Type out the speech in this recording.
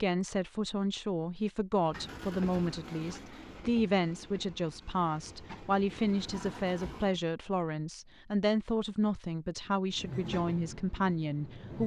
again set foot on shore, he forgot, for the moment at least, the events which had just passed, while he finished his affairs of pleasure at Florence, and then thought of nothing but how he should rejoin his companion, who